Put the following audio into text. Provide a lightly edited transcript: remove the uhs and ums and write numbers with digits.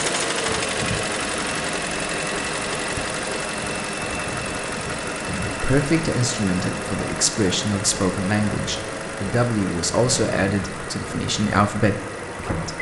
Perfect instrument for the expression of spoken language, the W was also added to the Phoenician alphabet.